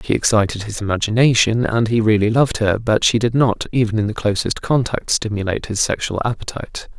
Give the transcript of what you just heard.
He excited his imagination, and he really loved her, but she did not, even in the closest contact, stimulate his sexual appetite.